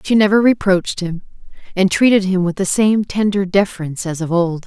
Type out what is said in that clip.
She never reproached him, and treated him with the same tender deference as of old.